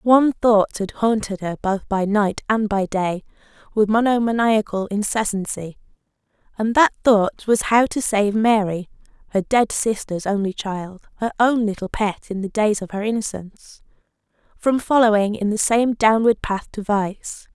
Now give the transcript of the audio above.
One thought had haunted her both by night and by day, with monomaniacal incessancy, and that thought was how to save Mary, her dead sister's only child, her own little pet in the days of her innocence, from following in the same downward path to vice.